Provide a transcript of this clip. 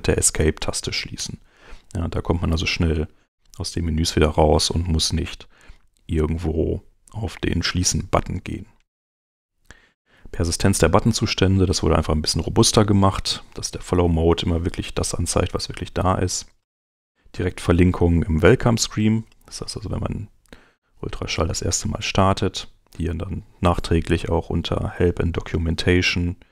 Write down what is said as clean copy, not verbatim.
der Escape-Taste schließen. Ja, da kommt man also schnell aus den Menüs wieder raus und muss nicht irgendwo auf den Schließen-Button gehen. Persistenz der Buttenzustände, das wurde einfach ein bisschen robuster gemacht, dass der Follow-Mode immer wirklich das anzeigt, was wirklich da ist. Direktverlinkung im Welcome-Screen, das heißt also, wenn man Ultraschall das erste Mal startet, hier dann nachträglich auch unter Help and Documentation